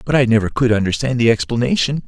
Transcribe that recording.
but I never could understand the explanation.